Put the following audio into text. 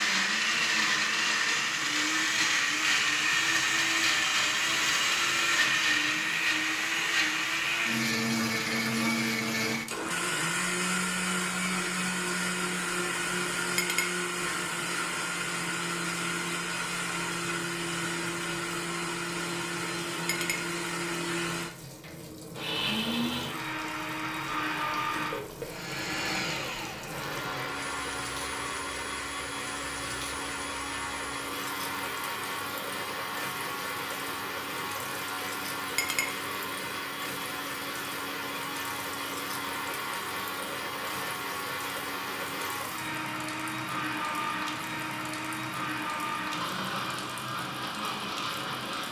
(no speech)